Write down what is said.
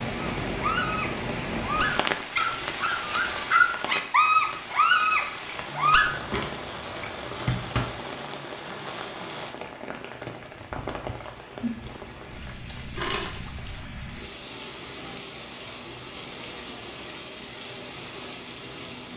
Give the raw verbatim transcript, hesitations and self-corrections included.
(no speech)